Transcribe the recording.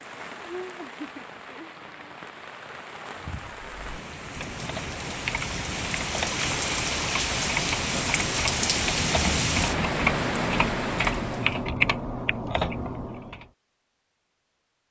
(no speech)